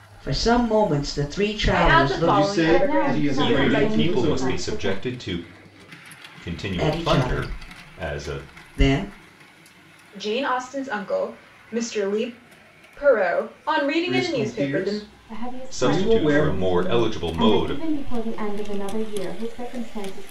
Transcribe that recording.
For some moments, the three travelers looked people must be subjected to continual thunder as a... Then, Jane Austen's uncle, Mr. Lee Perot, on reading in the newspaper the substitute for a more eligible mode. Even before the end of another year, his circumstances